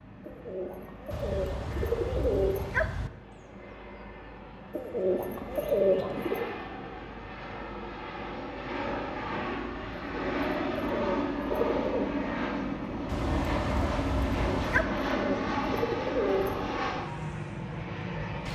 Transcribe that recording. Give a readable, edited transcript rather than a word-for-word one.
(no speech)